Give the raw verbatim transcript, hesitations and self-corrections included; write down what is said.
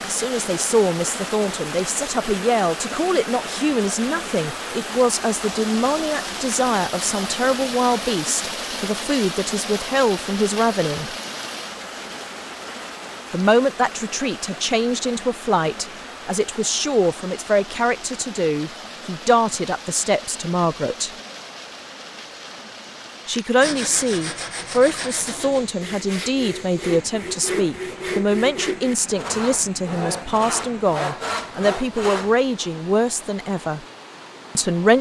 As soon as they saw Mister Thornton, they set up a yell. To call it not human is nothing. It was as the demoniac desire of some terrible wild beast for the food that is withheld from his ravening. The moment that retreat had changed into a flight, as it was sure from its very character to do, he darted up the steps to Margaret. She could only see, for if Mister Thornton had indeed made the attempt to speak, the momentary instinct to listen to him was past and gone, and their people were raging worse than ever.